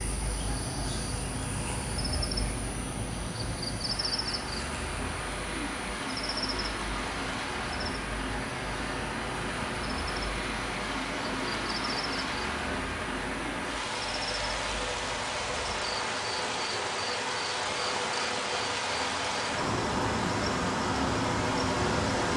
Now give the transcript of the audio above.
(no speech)